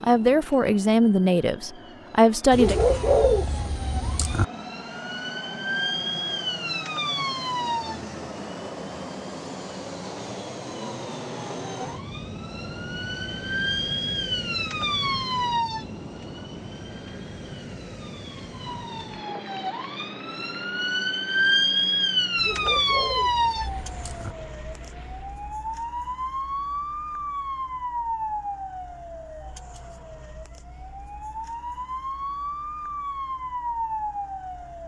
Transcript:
I have therefore examined the natives. I have studied it.